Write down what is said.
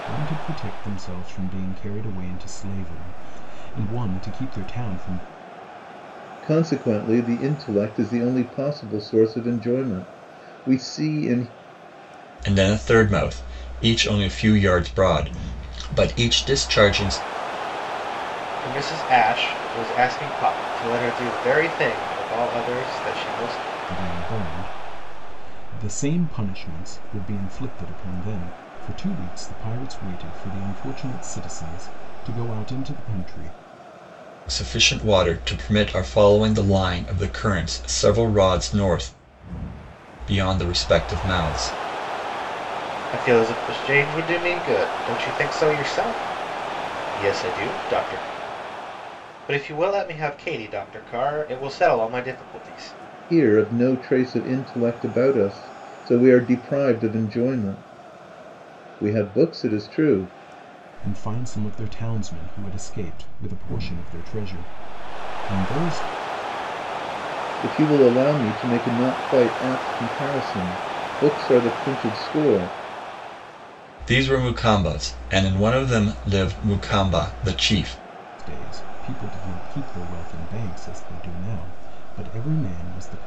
one to protect themselves from being carried away into slavery, and one to keep their town from... Consequently, the intellect is the only possible source of enjoyment. We see in... And then a third mouth, each only a few yards broad, but each discharging... And Mrs. Ashe was asking Puck to let her do the very thing of all others that she most... being burned. The same punishments would be inflicted upon them. For 2 weeks the pirates waited for the unfortunate citizens to go out into the country. Sufficient water to permit our following the line of the currents several rods north beyond the respective mouths. I feel as if this change would do me good. Don't you think so yourself? Yes, I do, Doctor. But if you will let me have Katie, Dr. Carr, it will settle all my difficulties. Here of no trace of intellect about us, so we are deprived of enjoyment. We have books, it is true, and find some of their townsmen who had escaped with a portion of their treasure. And those... If you will allow me to make a not quite apt comparison, books are the printed score. These were Mukambas, and in one of them lived Mukamba, the chief. Days, people did not keep their wealth in banks as they do now, but every man was the